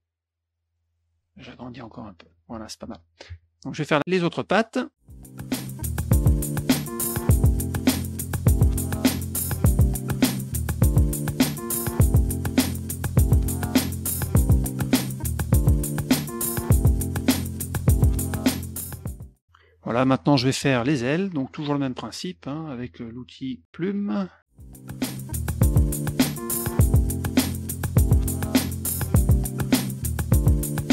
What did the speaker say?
J'agrandis encore un peu. Voilà, c'est pas mal. Donc je vais faire les autres pattes. Voilà, maintenant je vais faire les ailes, donc toujours le même principe, hein, avec l'outil plume.